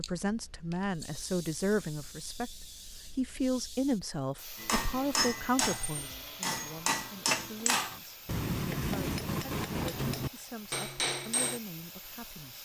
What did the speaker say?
presents to man as so deserving of respect, he feels in himself a powerful counterpoint in his wants and aspirations, because he sums up under the name of happiness.